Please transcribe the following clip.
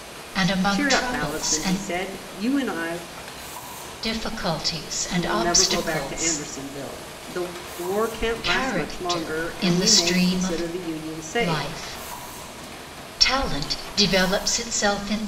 and among Cheer up, Allison, he said. You and I difficulties and obstacles never go back to Andersonville. The war can't last much longer, and in the stream of the Union safe. Life. Talent develops itself in